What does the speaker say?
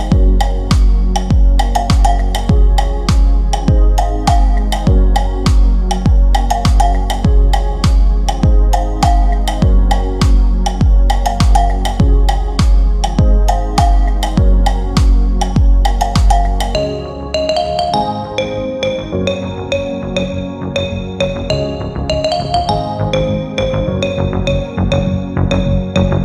(no speech)